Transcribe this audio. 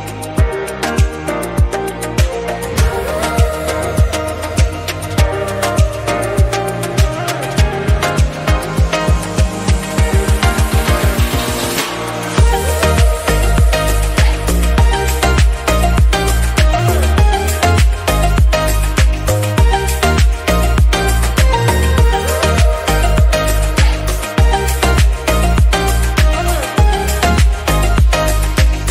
(no speech)